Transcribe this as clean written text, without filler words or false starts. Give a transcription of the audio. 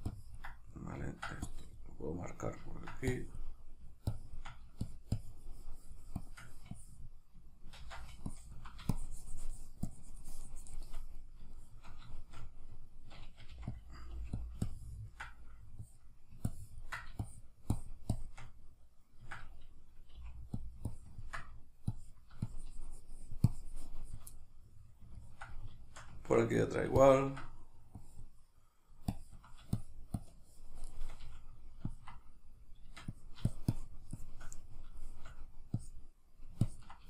Vale, esto lo puedo marcar por aquí. Por aquí otra igual.